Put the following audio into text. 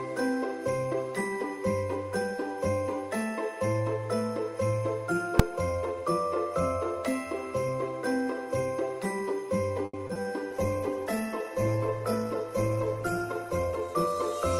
(no speech)